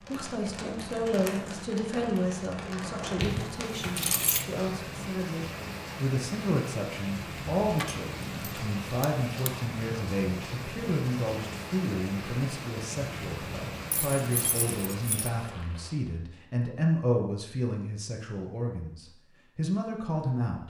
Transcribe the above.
Whilst I stood so alone as to defend myself from such an imputation, she asked sadly. With a single exception, all the children between 5 and 14 years of age appear to have indulged freely in promiscuous sexual play. 5 years older was in the bathroom, seated, and M.O. was feeling his sexual organs. His mother called him out,